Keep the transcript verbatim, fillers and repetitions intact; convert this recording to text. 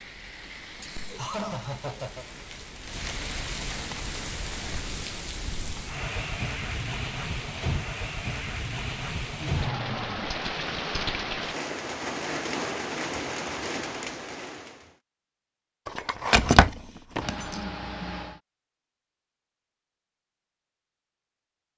(no speech)